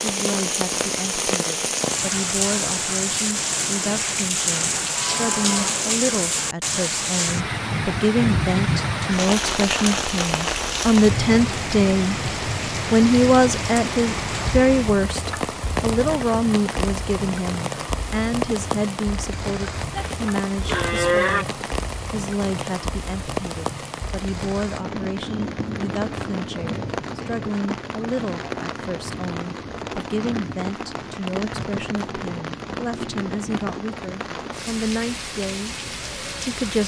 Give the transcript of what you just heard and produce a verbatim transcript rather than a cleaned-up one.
His load had to be emptied, but he bore the operation without flinching, struggling a little at first only, but giving vent to no expression of pain. On the tenth day, when he was at his very worst, a little raw meat was given him, and his head being supported, he managed to swallow. His leg had to be amputated, but he bore the operation without flinching, struggling a little at first only, but giving vent to no expression of pain. Left him as he got weaker. On the ninth day, he could just